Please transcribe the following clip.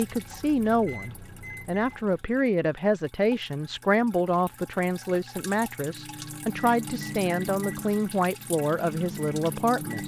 He could see no one, and after a period of hesitation scrambled off the translucent mattress and tried to stand on the clean white floor of his little apartment.